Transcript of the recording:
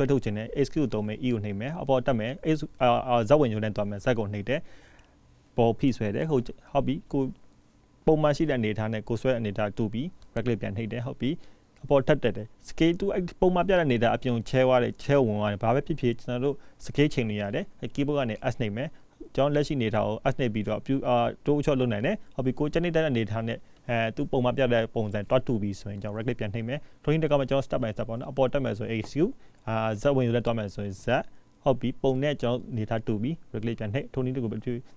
ထုတ်ခြင်းနဲ့ HQ သုံးမယ် EU နှိမ့်မယ်အပေါ်တက်မယ်ဇက်ဝင်ရုံနဲ့တွားမယ်ဇက်ကိုနှိမ့်တယ်ပေါ်ဖိဆွဲတယ်ဟုတ်ပြီကိုပုံမှန်ရှိတဲ့အနေထားနဲ့ကိုဆွဲအနေထားတူပြီး regular ပြန်နှိမ့်တယ်ဟုတ်ပြီအပေါ်ထက်တက်တယ် scale 2ပုံမှန်ပြတဲ့နေတာအပြုံချဲသွားတယ်ချဲဝင်သွားတယ်ဘာပဲဖြစ်ဖြစ်ကျွန်တော်တို့ scale ချိန်လို့ရတယ် keyboard ကနေ S နှိမ့်မယ်ကျွန်တော်လက်ရှိနေတာကို S နှိမ့်ပြီးတော့တိုးချော့လုပ်နိုင်တယ်ဟုတ်ပြီကိုကျနေတဲ့အနေထားနဲ့သူပုံမှန်ပြတဲ့ပုံစံတွားတူပြီးဆိုရင်ကျွန်တော် regular ပြန်နှိမ့်မယ် drawing တက်ကမှကျွန်တော် step by step ပေါ့နော်အပေါ်တက်မယ်ဆိုရင် HQ ဇက်ဝင်ရုံနဲ့တွားမယ်ဆိုရင် Zဟုတ်ပြီပုံနဲ့ကျွန်တော်နေတာတူပြီး regular ပြန်နှိမ့် drawing တကူ